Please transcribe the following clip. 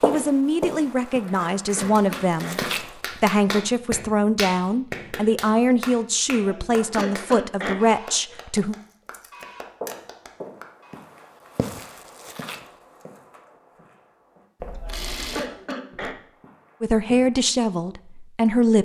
He was immediately recognized as one of them. The handkerchief was thrown down, and the iron-heeled shoe replaced on the foot of the wretch to whom... with her hair disheveled and her lips